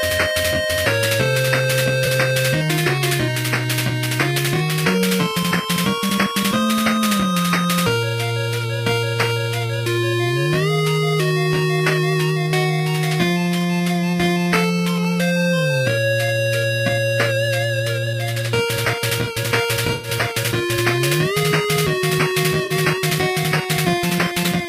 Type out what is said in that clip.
(no speech)